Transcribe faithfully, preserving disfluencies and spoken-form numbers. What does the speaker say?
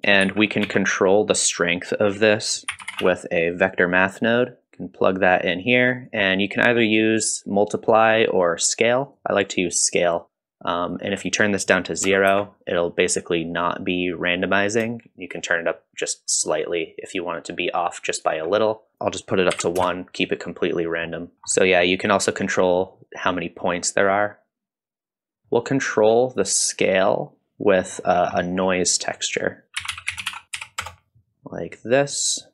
And we can control the strength of this with a vector math node. You can plug that in here, and you can either use multiply or scale. I like to use scale. Um, and if you turn this down to zero, it'll basically not be randomizing. You can turn it up just slightly if you want it to be off just by a little. I'll just put it up to one, keep it completely random. So yeah, you can also control how many points there are. We'll control the scale with uh, a noise texture, like this.